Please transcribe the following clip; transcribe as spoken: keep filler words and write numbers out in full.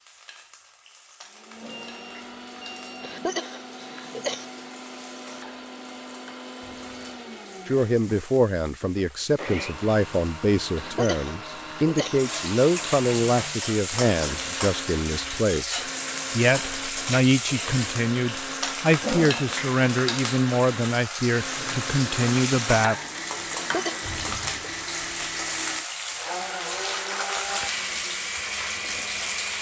Cure him beforehand from the acceptance of life on baser terms indicates no coming laxity of hand just in this place. Yet, Naichi continued, I fear to surrender even more than I fear to continue the bath.